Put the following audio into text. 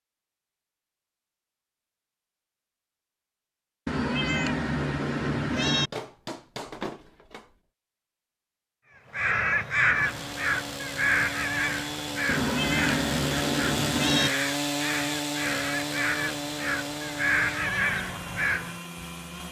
(no speech)